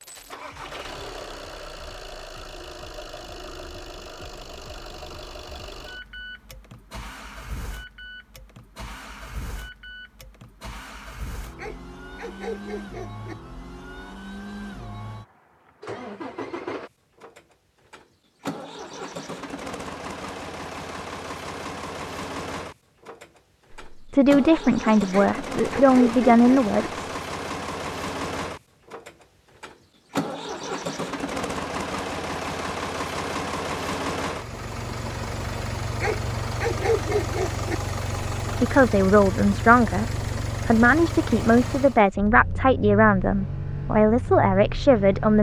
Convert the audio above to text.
To do different kind of work that could only be done in the woods. Because they were older and stronger, had managed to keep most of the bedding wrapped tightly around them, while little Eric shivered on the